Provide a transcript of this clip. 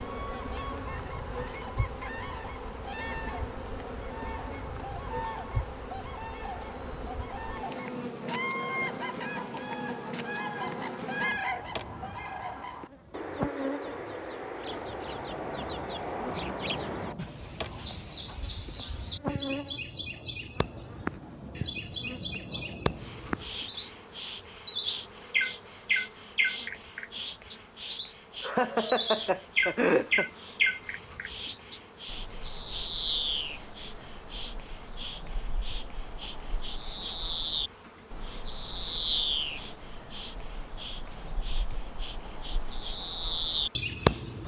(no speech)